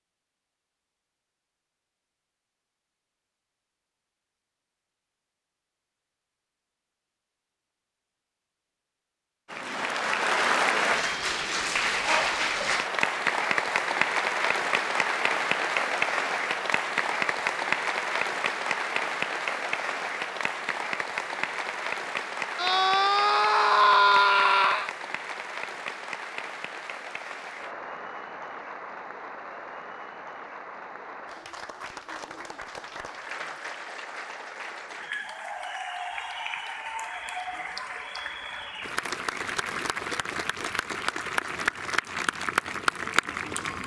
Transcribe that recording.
(no speech)